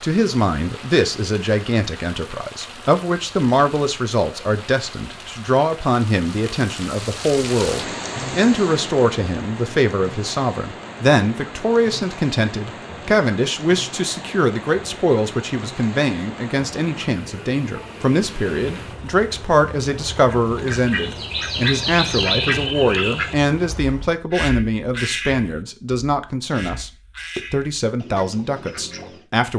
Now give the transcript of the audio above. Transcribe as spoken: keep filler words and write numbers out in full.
To his mind, this is a gigantic enterprise, of which the marvelous results are destined to draw upon him the attention of the whole world, and to restore to him the favor of his sovereign. Then, victorious and contented, Cavendish wished to secure the great spoils which he was conveying against any chance of danger. From this period, Drake's part as a discoverer is ended, and his afterlife as a warrior and as the implacable enemy of the Spaniards does not concern us. thirty-seven thousand ducats. After